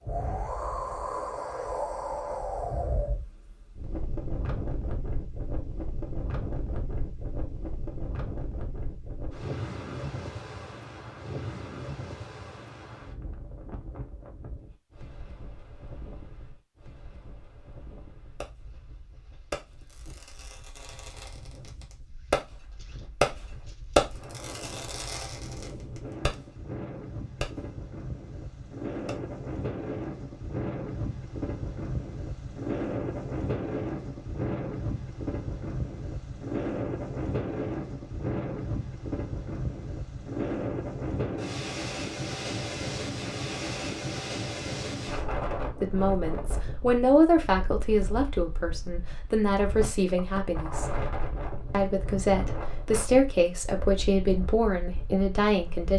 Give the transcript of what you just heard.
Moments when no other faculty is left to a person than that of receiving happiness. As with Cosette, the staircase up which he had been borne in a dying condition